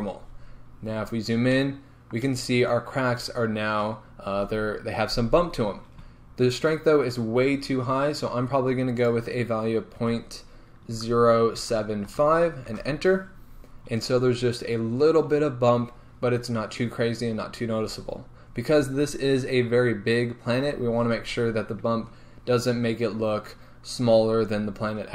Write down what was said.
normal. Now if we zoom in, we can see our cracks are now, they have some bump to them. The strength though is way too high, so I'm probably going to go with a value of 0.075 and enter. And so there's just a little bit of bump, but it's not too crazy and not too noticeable. Because this is a very big planet, we want to make sure that the bump doesn't make it look smaller than the planet